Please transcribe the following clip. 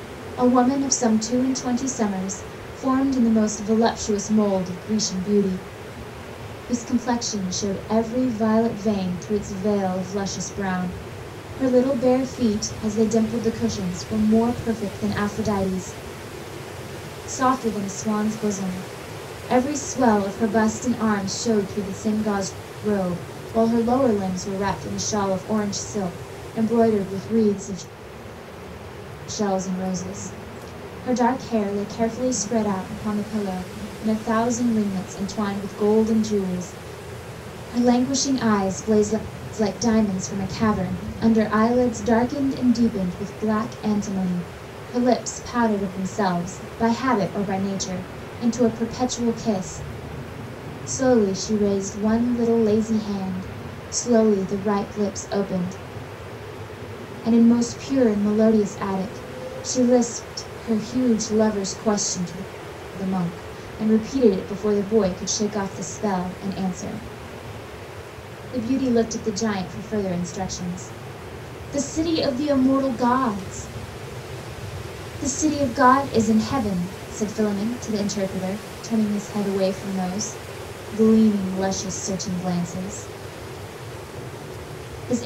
A woman of some 22 summers, formed in the most voluptuous mold of Grecian beauty, whose complexion showed every violet vein through its veil of luscious brown. Her little bare feet, as they dimpled the cushions, were more perfect than Aphrodite's, softer than a swan's bosom. Every swell of her bust and arms showed through the thin gauze robe, while her lower limbs were wrapped in a shawl of orange silk, embroidered with wreaths of shells and roses. Her dark hair lay carefully spread out upon the pillow in 1,000 ringlets entwined with gold and jewels. Her languishing eyes blazed like diamonds from a cavern, under eyelids darkened and deepened with black antimony. Her lips pouted of themselves, by habit or by nature, into a perpetual kiss. Slowly she raised one little lazy hand. Slowly the ripe lips opened, and in most pure and melodious Attic, she lisped her huge lover's question to the monk, and repeated it before the boy could shake off the spell and answer. The beauty looked at the giant for further instructions. "The city of the immortal gods." "The city of God is in heaven," said Philemon to the interpreter, turning his head away from those gleaming, luscious, searching glances. His